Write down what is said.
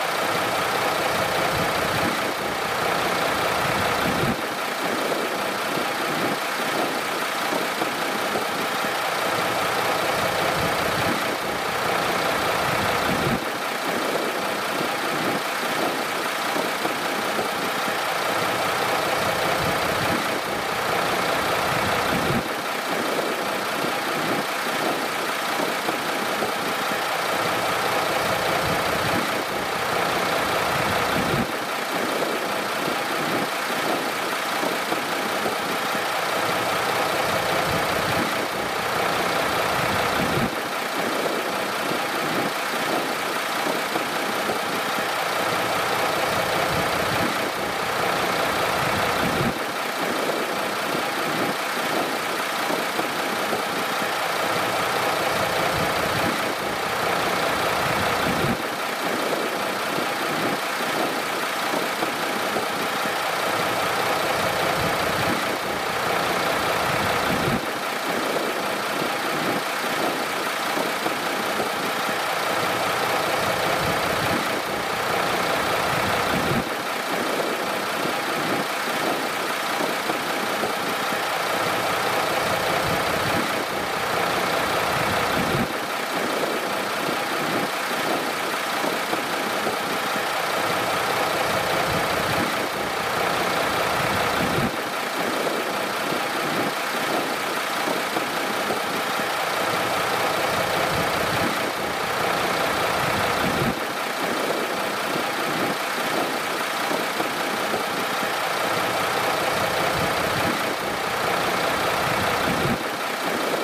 (no speech)